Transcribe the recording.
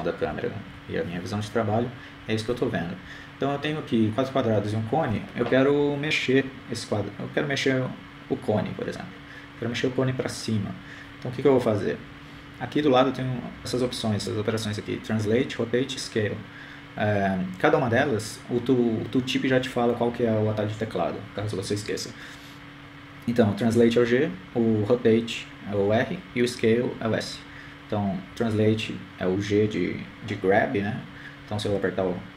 da câmera. E a minha visão de trabalho é isso que eu estou vendo. Então eu tenho aqui 4 quadrados e um cone. Eu quero mexer esse quadrado. Eu quero mexer o cone, por exemplo. Eu quero mexer o cone para cima. Então o que eu vou fazer? Aqui do lado eu tenho essas opções, essas operações aqui: Translate, Rotate, Scale. Cada uma delas, o tooltip já te fala qual que é o atalho de teclado, caso você esqueça. Então, o Translate é o G, o Rotate é o R e o Scale é o S. Então, Translate é o G de Grab, né? Então, se eu apertar o